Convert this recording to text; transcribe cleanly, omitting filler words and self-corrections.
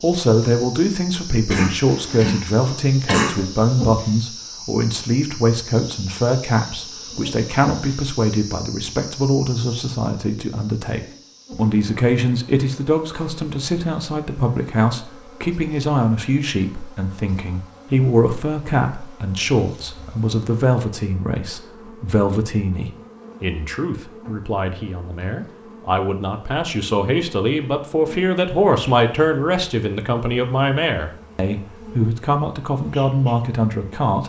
Also, they will do things for people in short-skirted velveteen coats with bone buttons, or in sleeved waistcoats and fur caps, which they cannot be persuaded by the respectable orders of society to undertake. On these occasions, it is the dog's custom to sit outside the public house, keeping his eye on a few sheep and thinking. He wore a fur cap and shorts, and was of the velveteen race, Velveteeny. "In truth," replied he on the mare, "I would not pass you so hastily, but for fear that horse might turn restive in the company of my mare." Who had come up to Covent Garden Market under a cart,